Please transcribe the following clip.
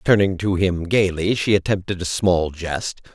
Turning to him gaily, she attempted a small jest.